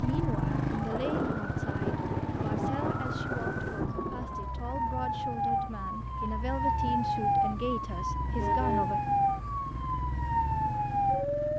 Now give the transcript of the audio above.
Meanwhile, in the lane outside, Marcella, as she walked home, passed a tall, broad-shouldered man in a velveteen suit and gaiters, his gun over